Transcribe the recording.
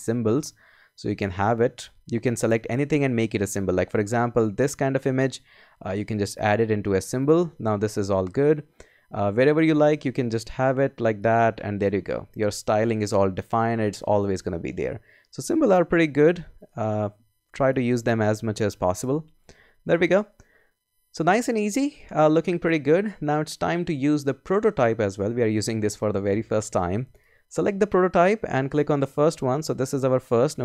symbols. So you can have it, you can select anything and make it a symbol. Like for example, this kind of image, you can just add it into a symbol. Now this is all good. Wherever you like, you can just have it like that, and there you go. Your styling is all defined. It's always going to be there. So symbols are pretty good. Try to use them as much as possible. There we go. So nice and easy, looking pretty good. Now it's time to use the prototype as well. We are using this for the very first time. Select the prototype and click on the first one. So this is our first.